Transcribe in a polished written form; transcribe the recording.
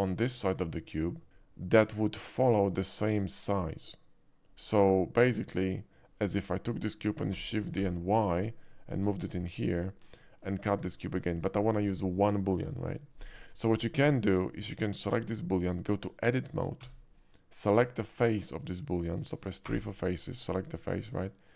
on this side of the cube that would follow the same size. So basically, as if I took this cube and Shift D and Y and moved it in here and cut this cube again, but I want to use one boolean, right? So what you can do is you can select this boolean, go to edit mode, select the face of this boolean, so press 3 for faces, select the face, right?